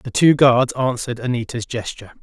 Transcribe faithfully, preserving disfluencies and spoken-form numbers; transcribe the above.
The two guards answered Anita's gesture.